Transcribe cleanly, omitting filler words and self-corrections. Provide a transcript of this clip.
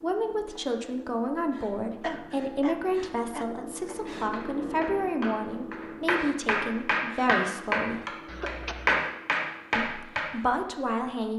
Women with children going on board an immigrant vessel at 6 o'clock on a February morning may be taken very slowly. But while hanging